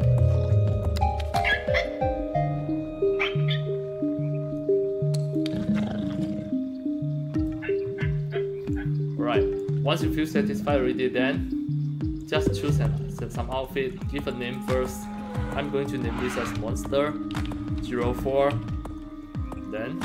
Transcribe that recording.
Alright, once you feel satisfied already, then just choose some outfit, give a name first. I'm going to name this as Monster 04. Then